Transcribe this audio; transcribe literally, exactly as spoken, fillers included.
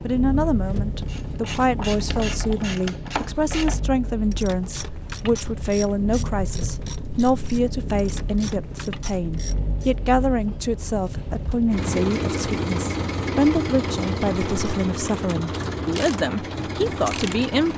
But in another moment the quiet voice fell soothingly, expressing a strength of endurance which would fail in no crisis, nor fear to face any depth of pain, yet gathering to itself a poignancy of sweetness, rendered richer by the discipline of suffering. Who led them, he thought to be impossible.